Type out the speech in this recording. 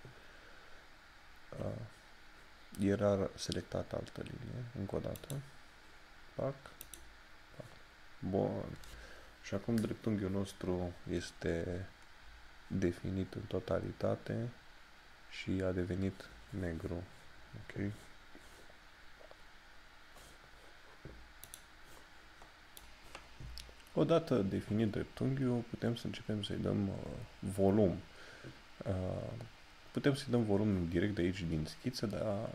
Era selectată altă linie, încă o dată. Pac, pac. Bun. Și acum dreptunghiul nostru este definit în totalitate și a devenit negru. Ok? Odată definit dreptunghiul, putem să începem să-i dăm volum. Putem să-i dăm volum direct de aici din schiță, dar